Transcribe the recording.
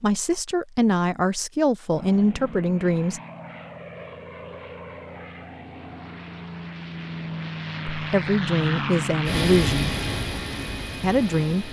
My sister and I are skillful in interpreting dreams. Every dream is an illusion. I had a dream